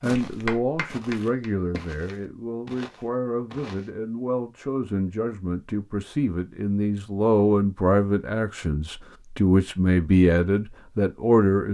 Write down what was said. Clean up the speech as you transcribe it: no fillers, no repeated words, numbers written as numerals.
and the wall should be regular there. It will require a vivid and well-chosen judgment to perceive it in these low and private actions, to which may be added that order